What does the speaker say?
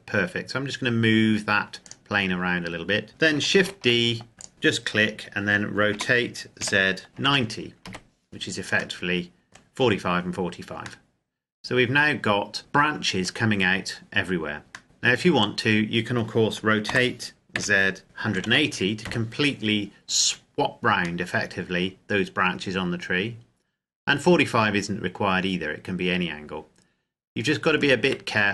Perfect. So I'm just going to move that plane around a little bit. Then Shift D, just click and then rotate Z 90, which is effectively 45 and 45. So we've now got branches coming out everywhere. Now if you want to, you can of course rotate Z 180 to completely swap round effectively those branches on the tree. And 45 isn't required either, it can be any angle. You've just got to be a bit careful